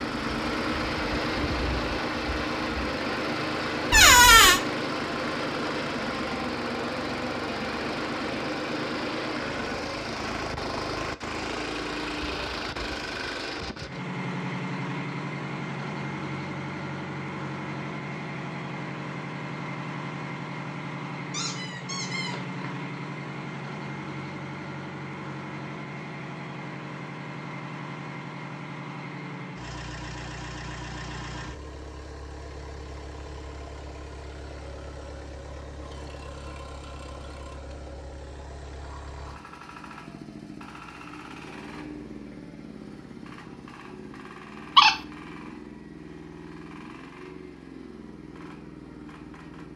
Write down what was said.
(no speech)